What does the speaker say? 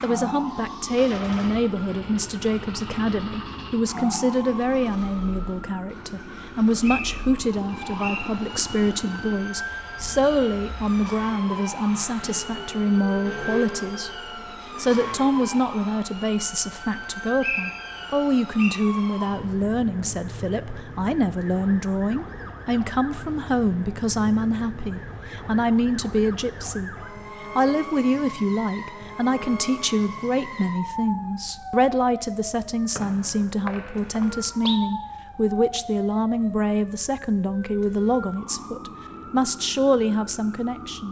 There was a humpbacked tailor in the neighbourhood of Mr. Jacob's academy who was considered a very unamiable character, and was much hooted after by public-spirited boys, solely on the ground of his unsatisfactory moral qualities, so that Tom was not without a basis of fact to go upon. "Oh, you can do them without learning," said Philip. "I never learned drawing. I am come from home because I am unhappy, and I mean to be a gypsy. I'll live with you if you like, and I can teach you a great many things." The red light of the setting sun seemed to have a portentous meaning, with which the alarming bray of the second donkey with the log on its foot must surely have some connection.